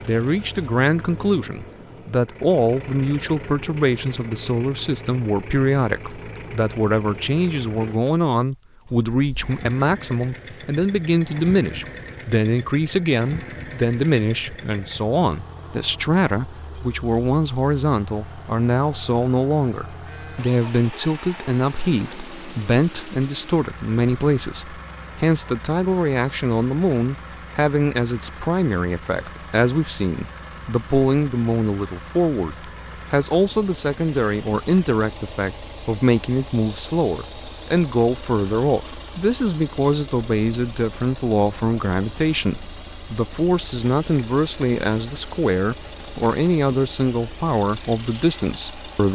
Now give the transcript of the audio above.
They reached a grand conclusion that all the mutual perturbations of the solar system were periodic, that whatever changes were going on would reach a maximum and then begin to diminish, then increase again, then diminish, and so on. The strata, which were once horizontal, are now so no longer. They have been tilted and upheaved, bent and distorted in many places. Hence the tidal reaction on the Moon having as its primary effect, as we've seen, the pulling the Moon a little forward, has also the secondary or indirect effect of making it move slower and go further off. This is because it obeys a different law from gravitation. The force is not inversely as the square or any other single power of the distance.